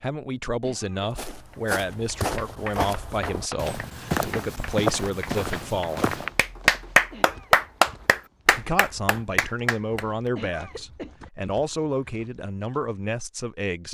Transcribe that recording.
Haven't we troubles enough? Whereat Mr. Parker went off by himself to look at the place where the cliff had fallen. He caught some by turning them over on their backs, and also located a number of nests of eggs